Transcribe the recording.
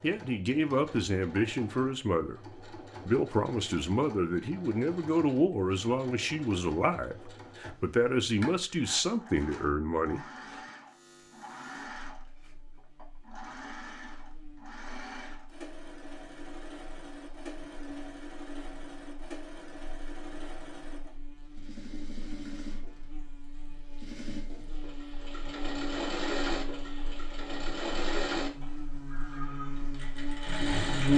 Yet he gave up his ambition for his mother. Bill promised his mother that he would never go to war as long as she was alive, but that is, he must do something to earn money.